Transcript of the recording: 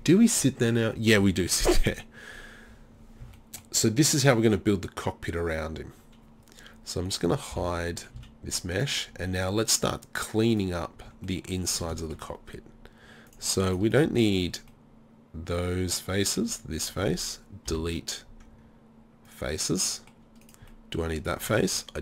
Do we sit there now? Yeah, we do sit there. So this is how we're going to build the cockpit around him. So I'm just going to hide this mesh, and now let's start cleaning up the insides of the cockpit. So we don't need those faces, this face, delete faces. Do I need that face? I